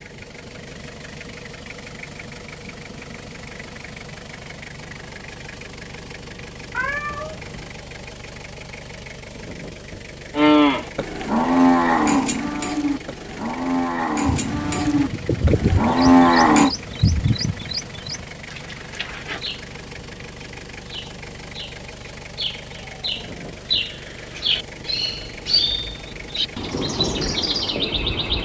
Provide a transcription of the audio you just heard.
(no speech)